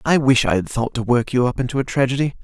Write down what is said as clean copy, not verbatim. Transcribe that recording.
I wish I had thought to work you up into a tragedy.